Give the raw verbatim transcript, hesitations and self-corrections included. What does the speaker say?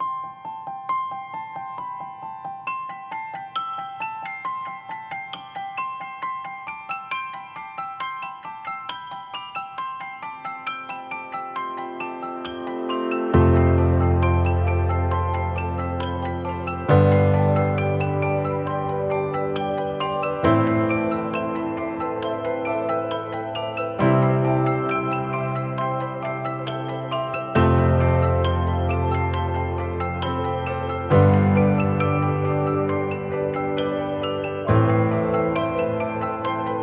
(no speech)